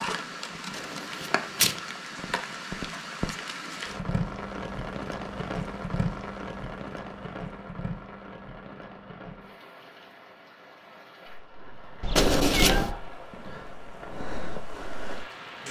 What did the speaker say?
(no speech)